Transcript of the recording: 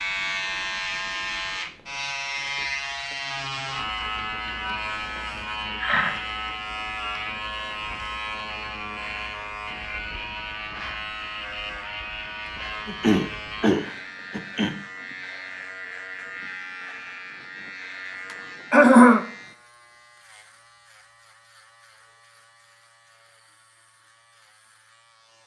(no speech)